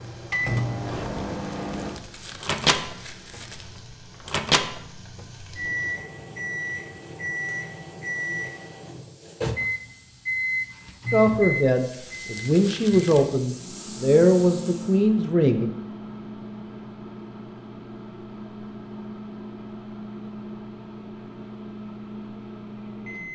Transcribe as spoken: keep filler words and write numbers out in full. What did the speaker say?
Off her head, and when she was opened, there was the Queen's ring.